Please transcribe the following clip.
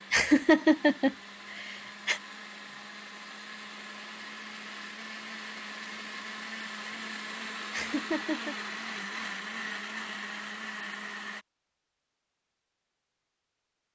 (no speech)